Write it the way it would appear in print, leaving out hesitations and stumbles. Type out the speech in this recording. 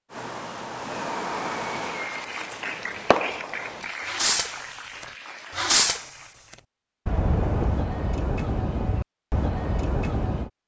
(no speech)